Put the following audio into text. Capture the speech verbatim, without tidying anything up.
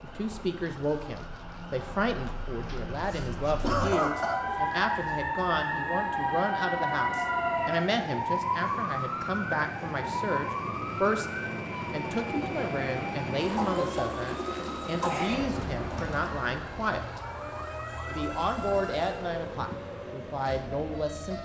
The two speakers woke him. They frightened poor dear lad in his love for you, and after they had gone, he wanted to run out of the house. And I met him just after I had come back from my search, first, and took him to my room and laid him on the sofa, and abused him for not lying quiet. "Be on board at nine o'clock," replied no less simply